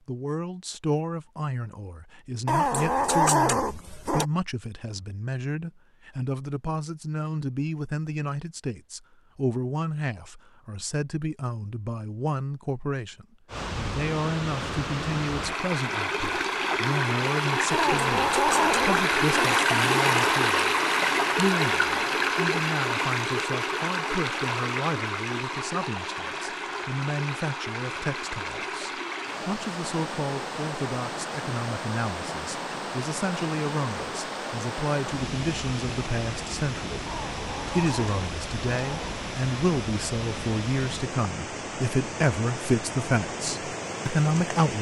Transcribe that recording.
The world's store of iron ore is not yet full known, but much of it has been measured, and of the deposits known to be within the United States, over 1/2 are said to be owned by one corporation. They are enough to continue its present output, no more than 60 years, public distance from raw material. New England even now finds herself hard pushed in her rivalry with the southern states in the manufacture of textiles. Much of the so-called orthodox economic analysis is essentially erroneous as applied to the conditions of the past century. It is erroneous today and will be so for years to come if it ever fits the facts. Economic outlook.